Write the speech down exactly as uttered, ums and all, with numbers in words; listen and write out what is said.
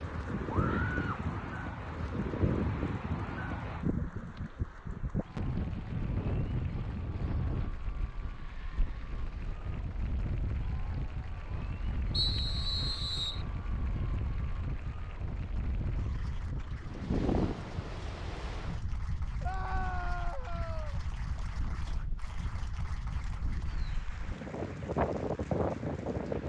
(no speech)